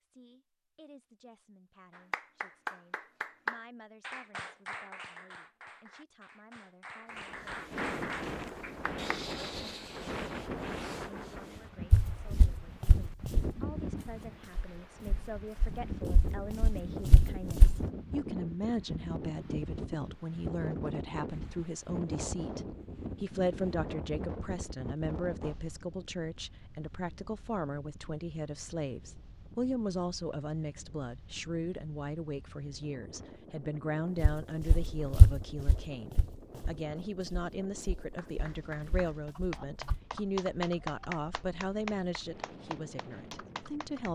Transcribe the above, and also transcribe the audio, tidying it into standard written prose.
See, it is the jessamine pattern, she explained. My mother's governess was a Belgian lady, and she taught my mother how to make it. All these pleasant happenings made Sylvia forgetful of Eleanor Mayhew's kindness. You can imagine how bad David felt when he learned what had happened through his own deceit. He fled from Dr. Jacob Preston, a member of the Episcopal Church and a practical farmer with 20 head of slaves. William was also of unmixed blood, shrewd and wide awake for his years, had been ground down under the heel of Aquila Cain. Again, he was not in the secret of the Underground Railroad movement. He knew that many got off, but how they managed it, he was ignorant. Nothing to help